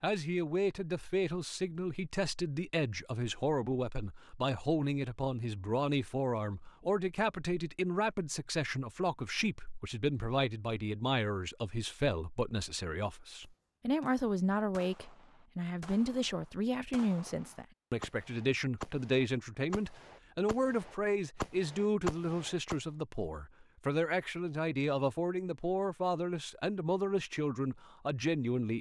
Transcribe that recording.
As he awaited the fatal signal, he tested the edge of his horrible weapon by honing it upon his brawny forearm, or decapitated in rapid succession a flock of sheep which had been provided by the admirers of his fell but necessary office. And Aunt Martha was not awake, and I have been to the shore 3 afternoons since then. Unexpected addition to the day's entertainment, and a word of praise is due to the Little Sisters of the Poor, for their excellent idea of affording the poor, fatherless, and motherless children a genuinely